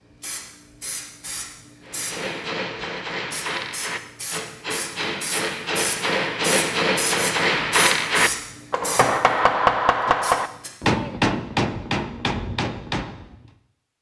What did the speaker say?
(no speech)